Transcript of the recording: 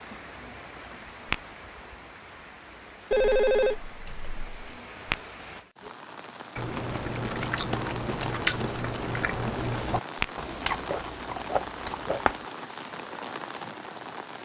(no speech)